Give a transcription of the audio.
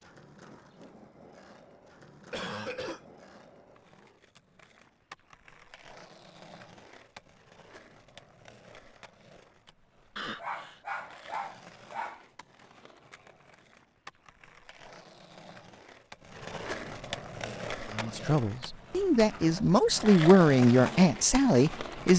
Troubles. The thing that is mostly worrying your Aunt Sally